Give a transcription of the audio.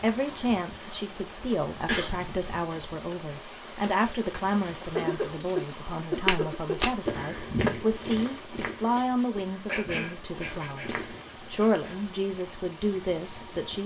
every chance she could steal after practice hours were over, and after the clamorous demands of the boys upon her time were fully satisfied, was seized to fly on the wings of the wind to the flowers. Surely Jesus would do this that she